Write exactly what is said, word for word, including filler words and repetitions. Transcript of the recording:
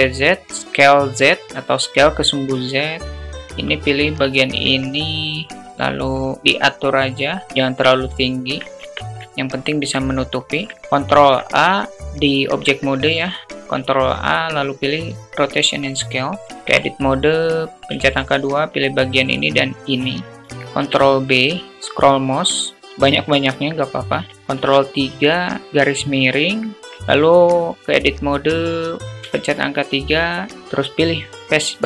Z, scale Z atau scale ke sumbu Z. Ini pilih bagian ini, lalu diatur aja, jangan terlalu tinggi. Yang penting bisa menutupi. Ctrl A di object mode ya. Ctrl A lalu pilih rotation and scale. Ke edit mode, pencet angka dua, pilih bagian ini dan ini. Ctrl B, scroll mouse, banyak-banyaknya gak apa-apa. Ctrl tiga, garis miring. Lalu ke edit mode, pencet angka tiga, terus pilih paste